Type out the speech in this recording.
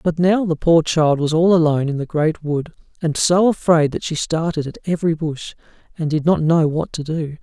But now the poor child was all alone in the great wood, and so afraid that she started at every bush, and did not know what to do.